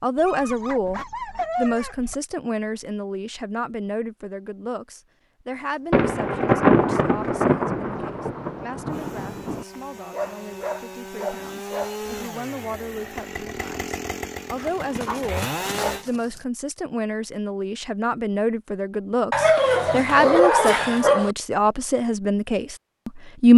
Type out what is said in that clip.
Although, as a rule, the most consistent winners in the leash have not been noted for their good looks, there have been exceptions in which the opposite has been the case. Master McGrath is a small dog who only weighed 53 pounds, and who won the Waterloo Cup 3 times. Although, as a rule, the most consistent winners in the leash have not been noted for their good looks, there have been exceptions in which the opposite has been the case.